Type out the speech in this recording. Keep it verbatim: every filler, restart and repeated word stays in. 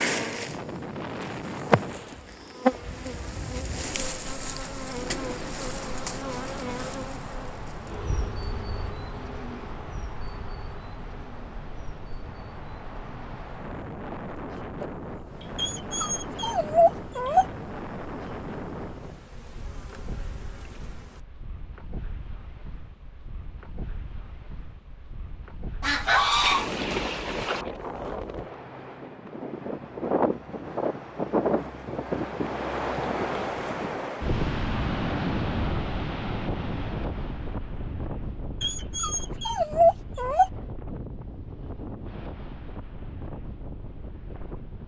(no speech)